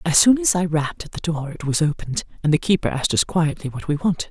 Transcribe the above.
As soon as I rapped at the door, it was opened, and the keeper asked us quietly what we wanted.